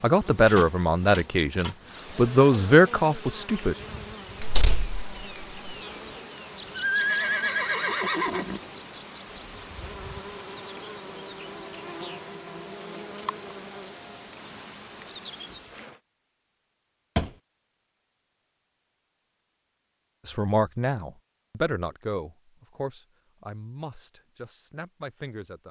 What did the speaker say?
I got the better of him on that occasion, but though Zverkov was stupid. This remark now. Better not go. Of course, I must just snap my fingers at them.